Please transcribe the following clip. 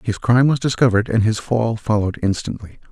His crime was discovered and his fall followed instantly.